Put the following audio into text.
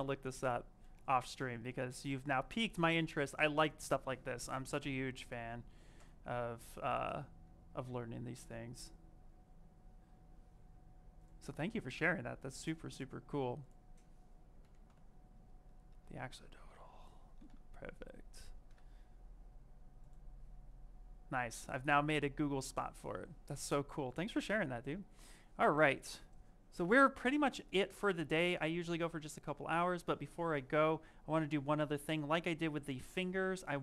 look this up off stream because you've now piqued my interest. I like stuff like this. I'm such a huge fan of learning these things. So thank you for sharing that. That's super, super cool. The axolotl. Perfect. Nice. I've now made a Google spot for it. That's so cool. Thanks for sharing that, dude. All right. So we're pretty much it for the day. I usually go for just a couple hours, but before I go, I want to do one other thing. Like I did with the fingers, I